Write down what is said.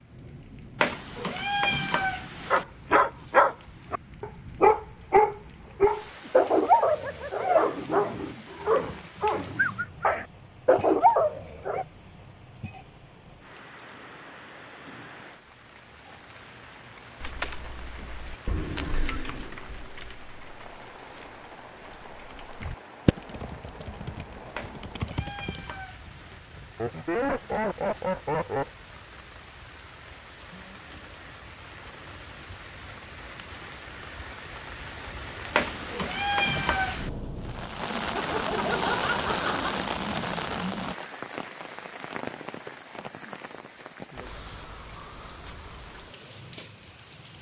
(no speech)